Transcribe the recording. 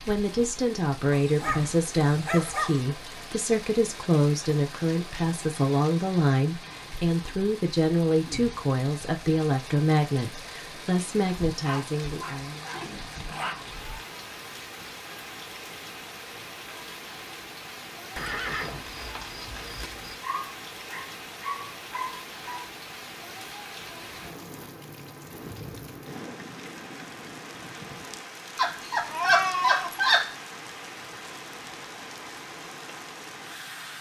When the distant operator presses down his key, the circuit is closed and a current passes along the line and through the generally 2 coils of the electromagnet, thus magnetizing the iron.